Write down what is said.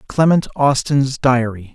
Clement Austin's Diary.